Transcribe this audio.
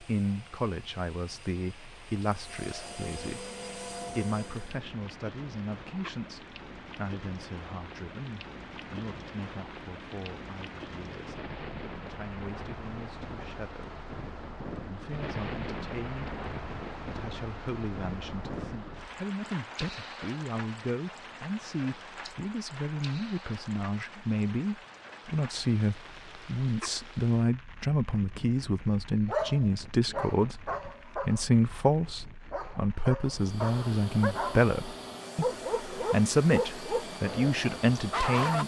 In college I was the illustrious lazy. In my professional studies and avocations I've been so hard-driven in order to make up for 4 idle years, time wasted almost to a shadow. When affairs are entertained, but I shall wholly vanish into thin. Having nothing better to do, I will go and see who this very new personage may be. Do not see her once, though I drum upon the keys with most ingenious discords, and sing false on purpose as loud as I can bellow, and submit that you should entertain